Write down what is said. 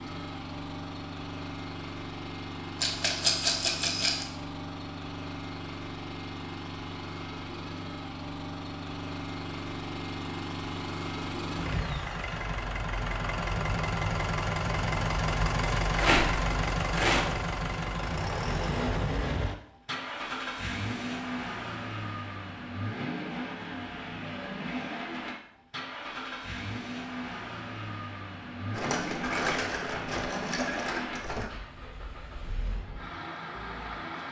(no speech)